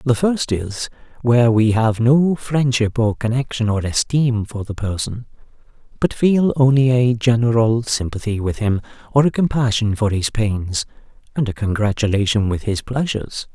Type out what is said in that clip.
The first is where we have no friendship or connection or esteem for the person, but feel only a general sympathy with him or a compassion for his pains, and a congratulation with his pleasures.